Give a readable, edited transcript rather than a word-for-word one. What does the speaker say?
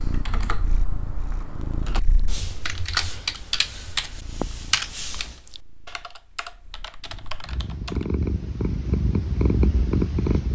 (no speech)